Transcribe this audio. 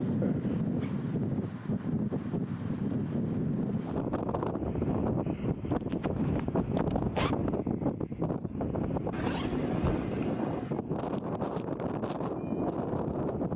(no speech)